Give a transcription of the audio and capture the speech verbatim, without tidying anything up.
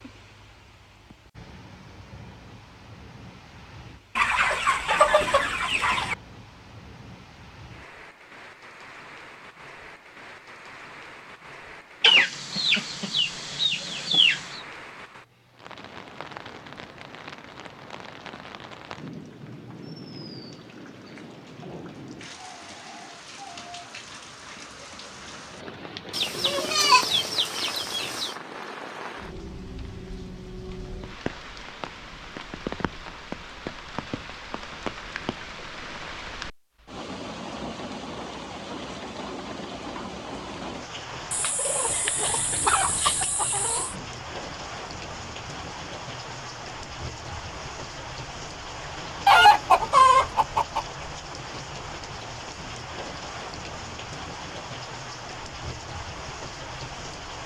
(no speech)